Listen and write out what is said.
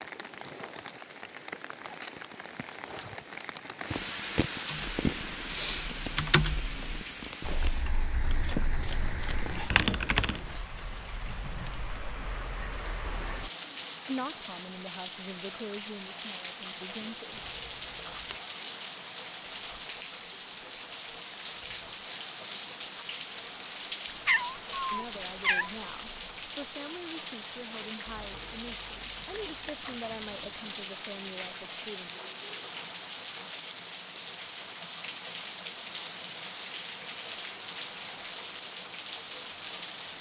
Not common in the houses of the cozy and the smaller contingencies. You know they're as it is now. For family retreats, we're holding high estimation. Any description that I might attempt as a family life experience.